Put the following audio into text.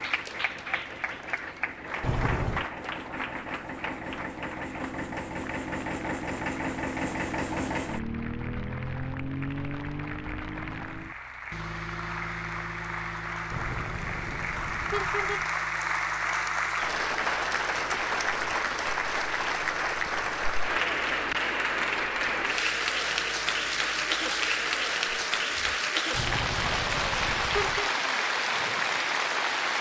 (no speech)